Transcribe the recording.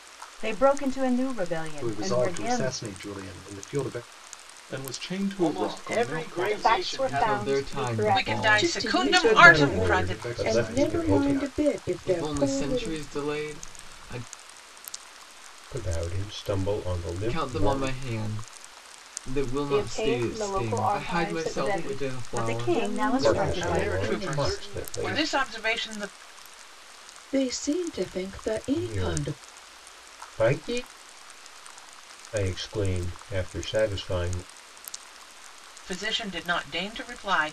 They broke into a new rebellion who resolved to assassinate Julian in the field of and was chained to a rock. Every great nation had their time. We can die secundum artem, Private. And never mind a bit if they're only centuries delayed. About him stumble on the limp count them on my hand. They will not stay the same. I hide myself within a flower. But the king now is trusted by the troopers. For this observation, they seem to think that any kind of Mikey? I exclaimed after satisfying. Physician did not deign to reply.